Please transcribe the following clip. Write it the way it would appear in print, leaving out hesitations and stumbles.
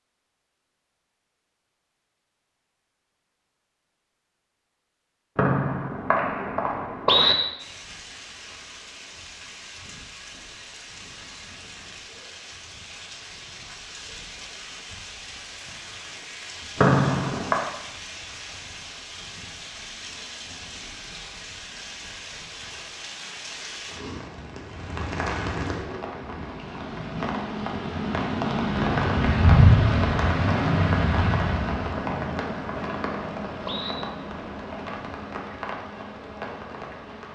(no speech)